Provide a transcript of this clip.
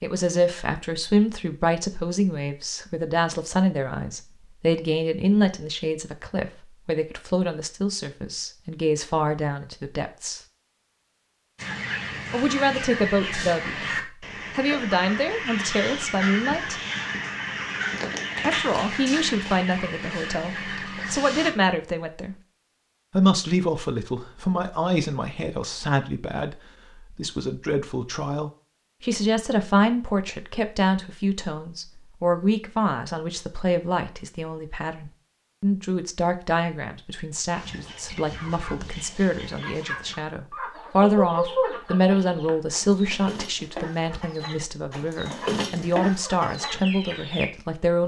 It was as if, after a swim through bright opposing waves, with a dazzle of sun in their eyes, they had gained an inlet in the shades of a cliff, where they could float on the still surface and gaze far down into the depths. Or would you rather take a boat to Bellevue? Have you ever dined there, on the terrace, by moonlight? After all, he knew she would find nothing at the hotel, so what did it matter if they went there? I must leave off a little, for my eyes and my head are sadly bad. This was a dreadful trial. She suggested a fine portrait kept down to a few tones, or a Greek vase on which the play of light is the only pattern, and drew its dark diagrams between statues that stood like muffled conspirators on the edge of the shadow. Farther off, the meadows unrolled a silver-shot tissue to the mantling of mist above the river, and the autumn stars trembled overhead like their own